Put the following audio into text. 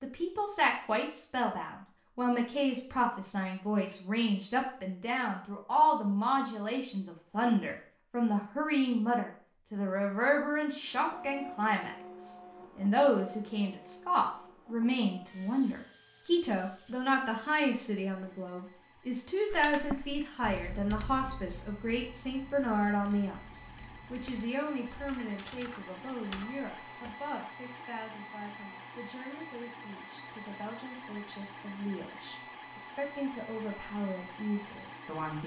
The people sat quite spellbound, while Mackay's prophesying voice ranged up and down through all the modulations of thunder, from the hurrying mutter to the reverberant shock and climax; and those who came to scoff remained to wonder. Quito, though not the highest city on the globe, is 2,000 feet higher than the Hospice of Great St. Bernard on the Alps, which is the only permanent place of abode in Europe above 6,500. The Germans laid siege to the Belgian fortress of Liège, expecting to overpower it easily. Go on,